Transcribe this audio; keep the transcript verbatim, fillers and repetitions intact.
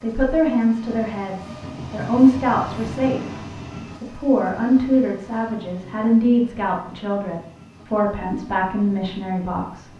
They put their hands to their heads. Their own scalps were safe. The poor, untutored savages had indeed scalped the children. Fourpence back in the missionary box.